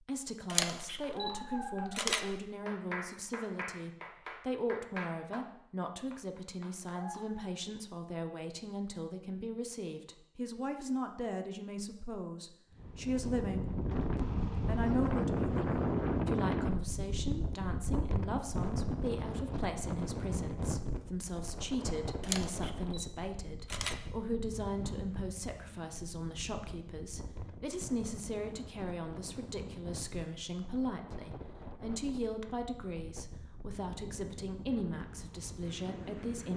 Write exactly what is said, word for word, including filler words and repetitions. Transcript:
As to clients, they ought to conform to the ordinary rules of civility. They ought, moreover, not to exhibit any signs of impatience while they are waiting until they can be received. His wife is not dead, as you may suppose. She is living, and I know her to be living. Do you like conversation, dancing, and love songs would be out of place in his presence, themselves cheated unless something is abated, or who design to impose sacrifices on the shopkeepers. It is necessary to carry on this ridiculous skirmishing politely, and to yield by degrees, without exhibiting any marks of displeasure at these